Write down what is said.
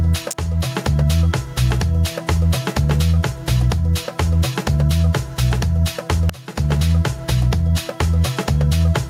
(no speech)